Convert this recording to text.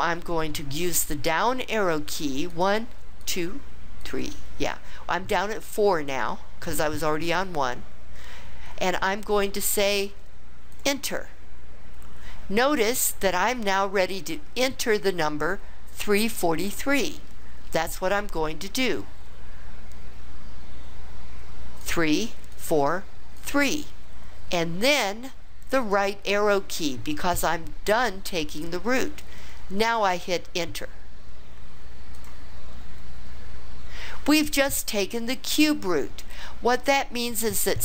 I'm going to use the down arrow key. 1, 2, 3. Yeah, I'm down at 4 now because I was already on 1. And I'm going to say enter. Notice that I'm now ready to enter the number 343. That's what I'm going to do. 3, 4, 3. And then the right arrow key because I'm done taking the root. Now I hit enter. We've just taken the cube root. What that means is that